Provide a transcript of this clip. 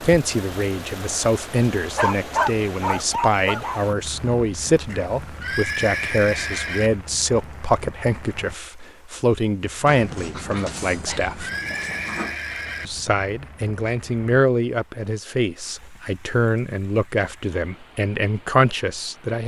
Fancy the rage of the South Enders the next day when they spied our snowy citadel with Jack Harris's red silk pocket handkerchief floating defiantly from the flagstaff. Sighed, and glancing merrily up at his face, I turn and look after them, and am conscious that I